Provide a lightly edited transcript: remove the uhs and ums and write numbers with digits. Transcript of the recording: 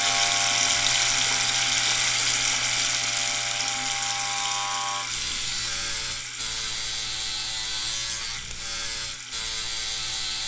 (no speech)